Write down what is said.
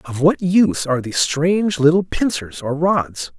Of what use are these strange little pincers or rods?